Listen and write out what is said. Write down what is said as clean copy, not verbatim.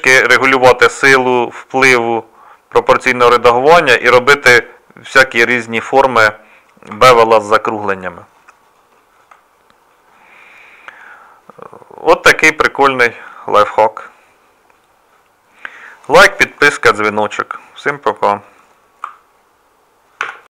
регулювати силу, впливу, пропорційного редагування і робити всякі різні форми бевела з закругленнями. От такий прикольний лайфхак. Лайк, підписка, дзвіночок. Всім пока.